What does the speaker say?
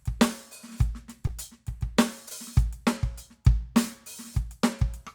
(no speech)